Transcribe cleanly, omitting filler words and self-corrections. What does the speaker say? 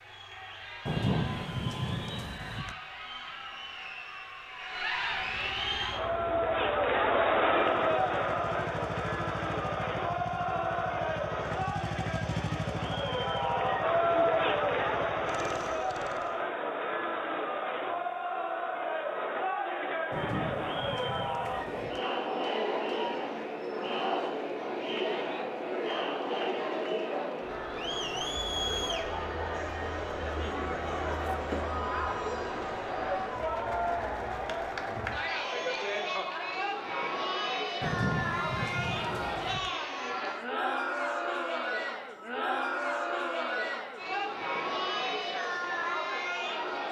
(no speech)